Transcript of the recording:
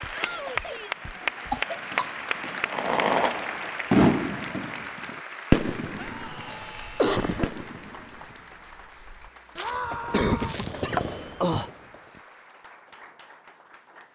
(no speech)